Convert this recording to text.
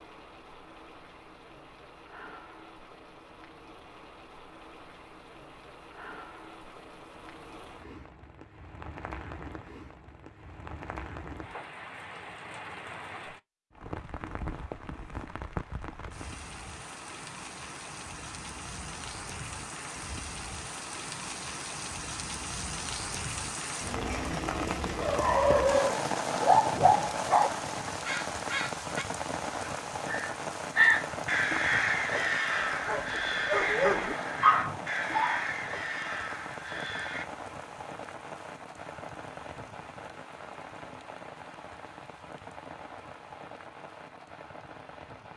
(no speech)